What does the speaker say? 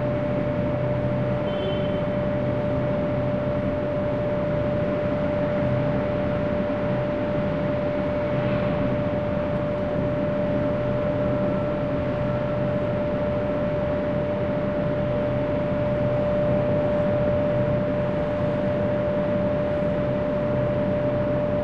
(no speech)